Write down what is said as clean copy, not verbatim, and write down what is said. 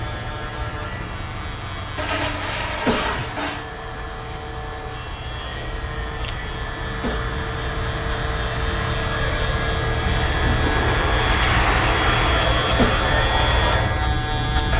(no speech)